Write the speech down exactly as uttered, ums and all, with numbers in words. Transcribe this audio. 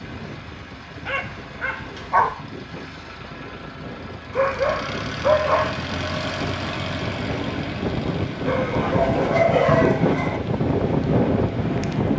(no speech)